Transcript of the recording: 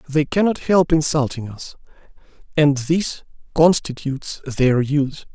they cannot help insulting us, and this constitutes their use.